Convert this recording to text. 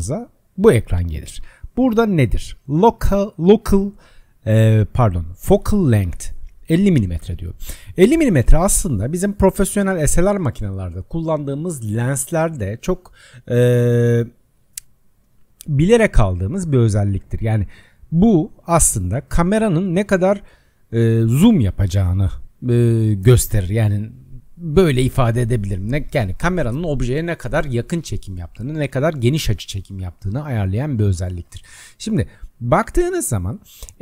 bu ekran gelir. Burada nedir? Focal length 50 mm diyor. 50 mm aslında bizim profesyonel SLR makinelerde kullandığımız lenslerde çok bilerek aldığımız bir özelliktir. Yani bu aslında kameranın ne kadar zoom yapacağını gösterir. Yani böyle ifade edebilirim. Yani kameranın objeye ne kadar yakın çekim yaptığını, ne kadar geniş açı çekim yaptığını ayarlayan bir özelliktir. Şimdi baktığınız zaman